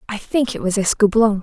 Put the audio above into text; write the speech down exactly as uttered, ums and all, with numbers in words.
I think it was Escoblon.